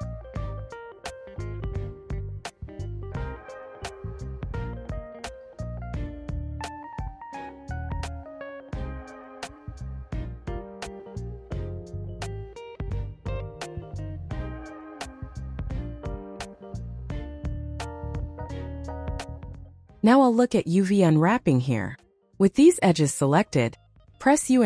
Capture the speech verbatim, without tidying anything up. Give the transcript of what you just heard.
Now I'll look at U V unwrapping here. With these edges selected, press U